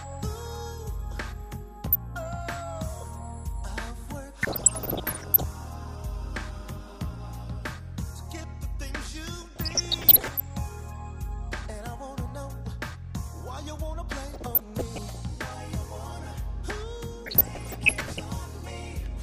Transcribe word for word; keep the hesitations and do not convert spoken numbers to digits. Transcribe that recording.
(no speech)